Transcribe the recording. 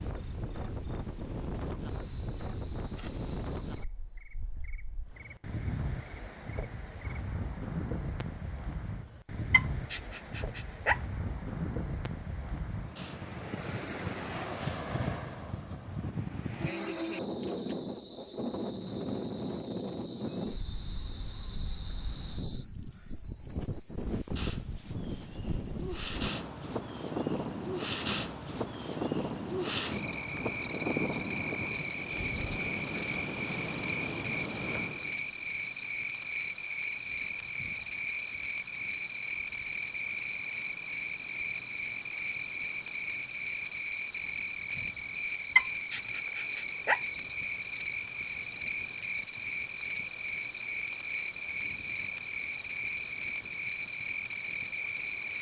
(no speech)